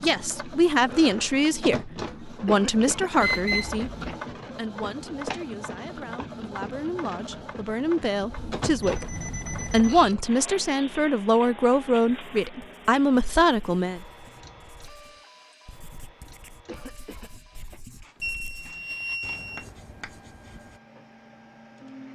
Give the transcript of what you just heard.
Yes, we have the entries here. One to Mr. Harker, you see, and one to Mr. Josiah Brown of Laburnum Lodge, Laburnum Vale, Chiswick, and one to Mr. Sanford of Lower Grove Road, Reading. I'm a methodical man.